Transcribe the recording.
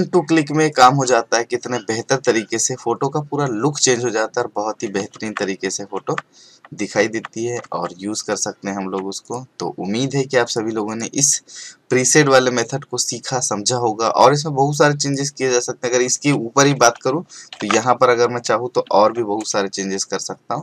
2 click में काम हो जाता है। कितने बेहतर तरीके से फोटो का पूरा लुक चेंज हो जाता है और बहुत ही बेहतरीन तरीके से फोटो दिखाई देती है और यूज़ कर सकते हैं हम लोग उसको। तो उम्मीद है कि आप सभी लोगों ने इस प्रीसेट वाले मेथड को सीखा समझा होगा और इसमें बहुत सारे चेंजेस किए जा सकते हैं। अगर इसके ऊपर ही बात करूं तो यहाँ पर अगर मैं चाहूँ तो और भी बहुत सारे चेंजेस कर सकता हूँ।